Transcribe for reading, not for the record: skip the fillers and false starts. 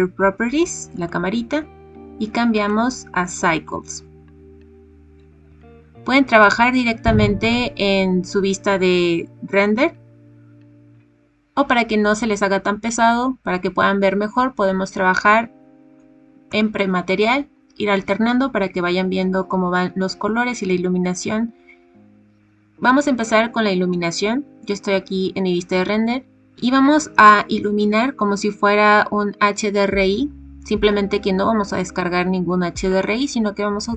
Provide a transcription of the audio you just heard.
Properties, la camarita, y cambiamos a Cycles. Pueden trabajar directamente en su vista de render, o para que no se les haga tan pesado, para que puedan ver mejor, podemos trabajar en prematerial, ir alternando para que vayan viendo cómo van los colores y la iluminación. Vamos a empezar con la iluminación. Yo estoy aquí en mi vista de render y vamos a iluminar como si fuera un HDRI, simplemente que no vamos a descargar ningún HDRI, sino que vamos a